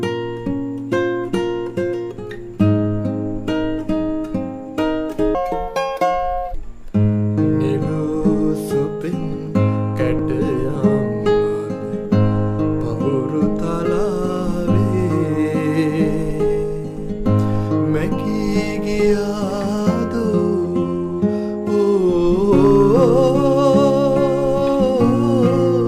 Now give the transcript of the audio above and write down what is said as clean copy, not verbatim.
(no speech)